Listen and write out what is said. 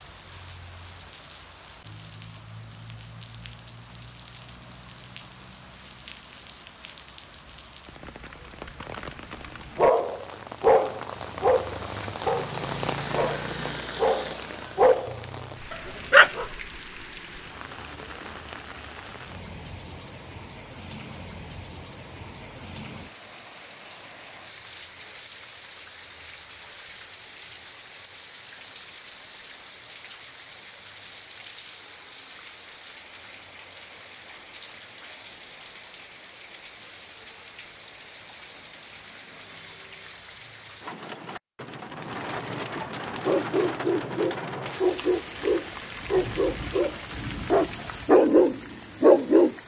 (no speech)